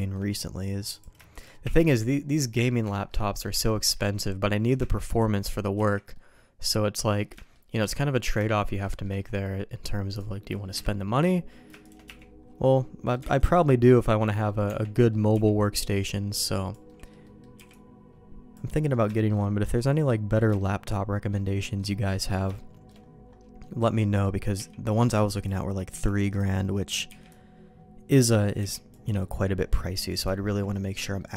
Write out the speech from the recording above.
recently is, the thing is, these gaming laptops are so expensive, but I need the performance for the work. So it's like, you know, it's kind of a trade-off you have to make there in terms of like, do you want to spend the money? Well, I probably do if I want to have a good mobile workstation, so I'm thinking about getting one, but if there's any like better laptop recommendations you guys have, let me know, because the ones I was looking at were like $3 grand, which is you know, quite a bit pricey, so I'd really want to make sure I'm